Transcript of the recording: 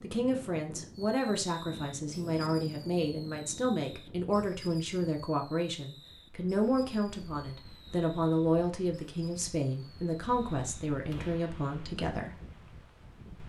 The King of France, whatever sacrifices he might already have made and might still make in order to ensure their cooperation, could no more count upon it than upon the loyalty of the King of Spain in the conquest they were entering upon together.